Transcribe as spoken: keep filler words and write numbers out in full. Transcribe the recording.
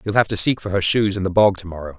You'll have to seek for her shoes in the bog tomorrow.